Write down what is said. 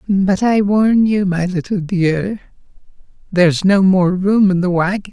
But I warn you, my little dear, there's no more room in the wagon.